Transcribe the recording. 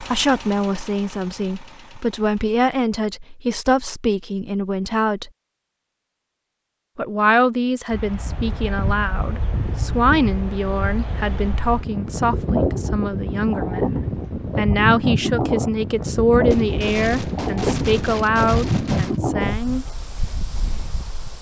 A short man was saying something, but when Pierre entered, he stopped speaking and went out. But while these had been speaking aloud, Swineynbjorn had been talking softly to some of the younger men. And now he shook his naked sword in the air, and spake aloud, and sang.